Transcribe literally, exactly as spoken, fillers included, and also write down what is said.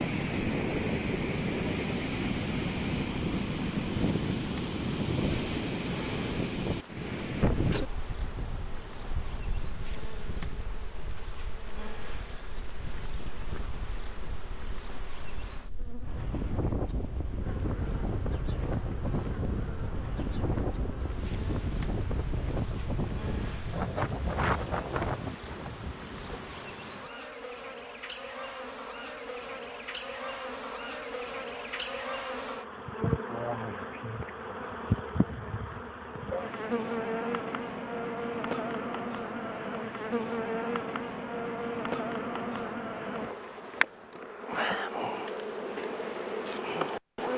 (no speech)